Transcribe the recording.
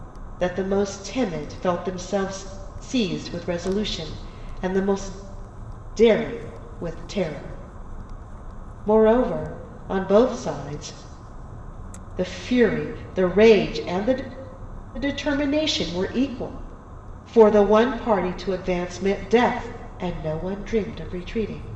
that the most timid felt themselves seized with resolution, and the most daring with terror. Moreover, on both sides, the fury, the rage, and the determination were equal. For the one party to advance meant death, and no one dreamed of retreating.